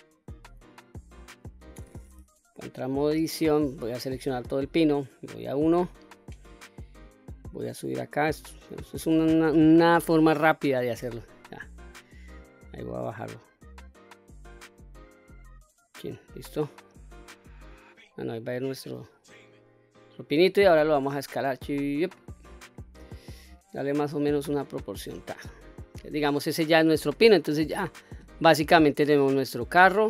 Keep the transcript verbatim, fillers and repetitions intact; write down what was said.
Entramos a edición, voy a seleccionar todo el pino, voy a uno, voy a subir acá. Esto, esto es una, una forma rápida de hacerlo. Ya. Ahí voy a bajarlo. Bien, listo. Bueno, ahí va a ir nuestro, nuestro pinito y ahora lo vamos a escalar. Dale más o menos una proporción. Ta. Digamos, ese ya es nuestro pino, entonces ya básicamente tenemos nuestro carro.